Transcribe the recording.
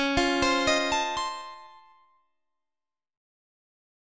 (no speech)